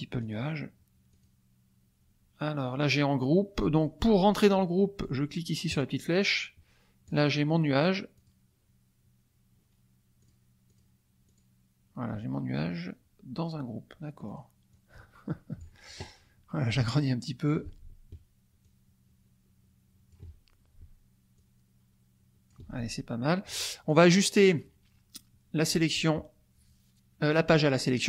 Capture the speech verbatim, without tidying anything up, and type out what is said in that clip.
petit peu le nuage. Alors là j'ai en groupe, donc pour rentrer dans le groupe, je clique ici sur la petite flèche. Là j'ai mon nuage. Voilà, j'ai mon nuage dans un groupe, d'accord. Voilà, j'agrandis un petit peu. Allez, c'est pas mal. On va ajuster la sélection, euh, la page à la sélection.